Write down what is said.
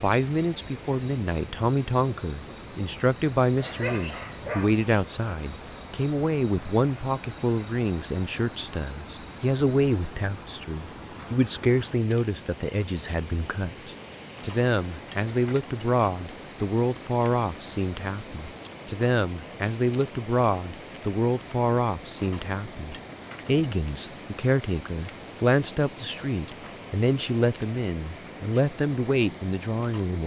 5 minutes before midnight, Tommy Tonker, instructed by Mr. Lee, who waited outside, came away with one pocket full of rings and shirt studs. He has a way with tapestry. You would scarcely notice that the edges had been cut. To them, as they looked abroad, the world far off seemed happy. To them, as they looked abroad, the world far off seemed happy. Agins, the caretaker, glanced up the street, and then she let them in, and left them to wait in the drawing room